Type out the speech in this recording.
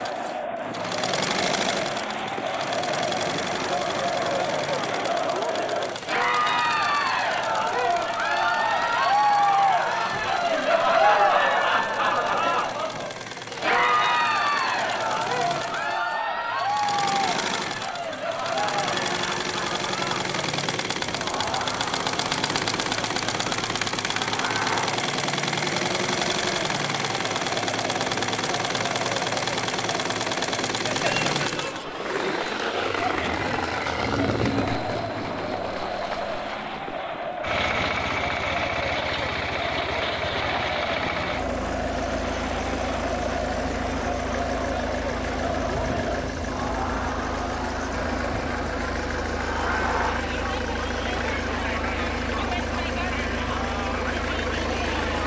(no speech)